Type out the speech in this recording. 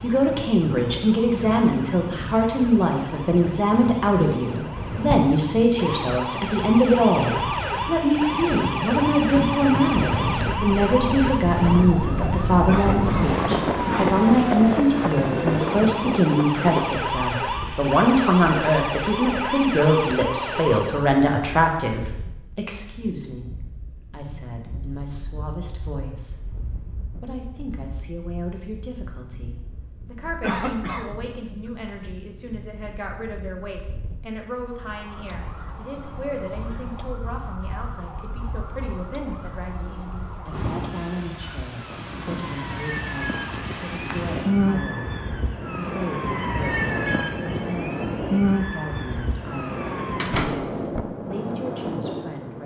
You go to Cambridge and get examined till the heart and life have been examined out of you. Then you say to yourselves at the end of it all, let me see, what am I good for now? The never-to-be-forgotten music of the fatherland speech has on my infant ear from the first beginning impressed itself. It's the one tongue on earth that even a pretty girl's lips fail to render attractive. Excuse me, I said in my suavest voice, but I think I see a way out of your difficulty. The carpet seemed to awaken to new energy as soon as it had got rid of their weight, and it rose high in the air. It is queer that anything so rough on the outside could be so pretty within, said Raggedy Andy. I sat down in a chair at the foot of an old elm, with a thread in my wall. You say that I felt to attend the galvanized iron. Lady Georgina's friend